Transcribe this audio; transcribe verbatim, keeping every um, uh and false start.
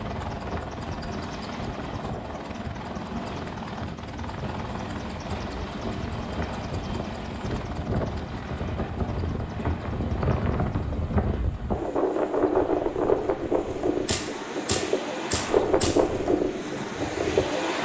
(no speech)